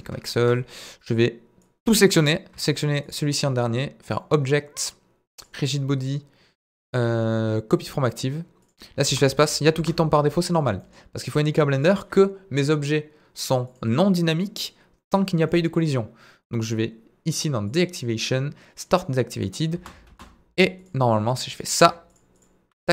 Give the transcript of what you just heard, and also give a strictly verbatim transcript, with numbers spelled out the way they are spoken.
comme Excel. Je vais tout sectionner, sectionner celui-ci en dernier, faire Object, Rigid Body, euh, Copy from Active. Là, si je fais espace, il y a tout qui tombe par défaut, c'est normal. Parce qu'il faut indiquer à Blender que mes objets sont non dynamiques tant qu'il n'y a pas eu de collision. Donc je vais ici dans Deactivation, Start Deactivated. Et normalement, si je fais ça,